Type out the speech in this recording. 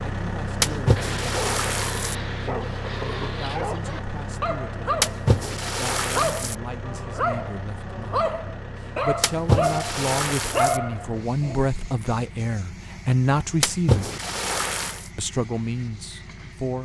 But shall I not long with agony for one breath of thy air, and not receive it? The struggle means, for